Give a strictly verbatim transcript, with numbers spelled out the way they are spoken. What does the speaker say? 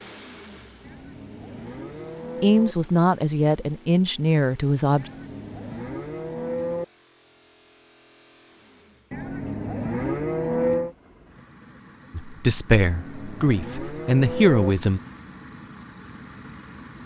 Eames was not as yet an inch nearer to his object. Despair, grief, and the heroism